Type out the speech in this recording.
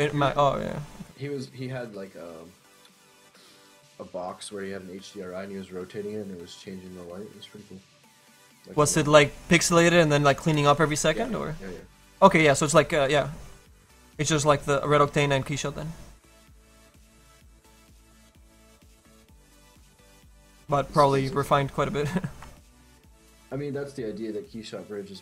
Oh yeah. He had like a box where he had an HDRI and he was rotating it and it was changing the light. It was pretty cool. Like, was it like pixelated and then like cleaning up every second, or? Yeah. Okay, yeah. So it's like yeah, it's just like the Red Octane and Keyshot then. But probably refined quite a bit. I mean, that's the idea, that Keyshot Bridge is